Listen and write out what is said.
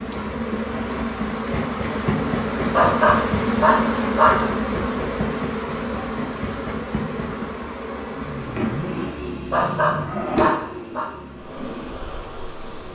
(no speech)